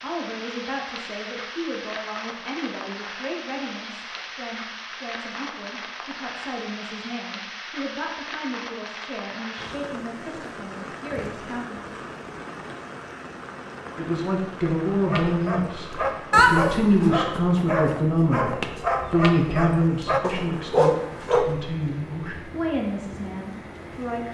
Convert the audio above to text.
Oliver was about to say that he would go along with anybody with great readiness, when, glancing upward, he caught sight of Mrs. Nairn, who had got behind the beadle's chair and was shaking her fist at him with furious countenance. It was like the aurora borealis, a continuous cosmical phenomenon, filling a cavern of sufficient extent to contain the ocean. Weigh in, Mrs. Nairn, for I